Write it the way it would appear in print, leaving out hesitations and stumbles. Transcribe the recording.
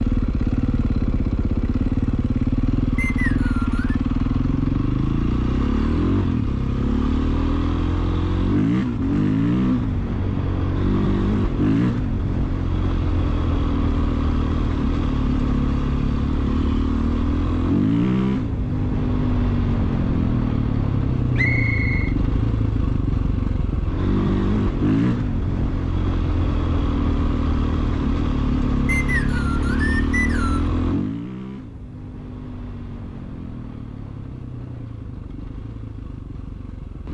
(no speech)